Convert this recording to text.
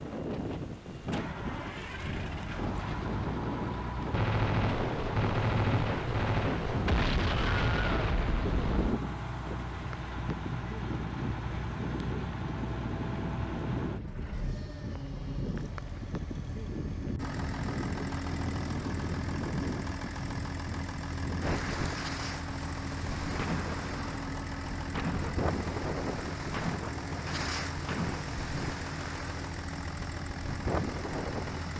(no speech)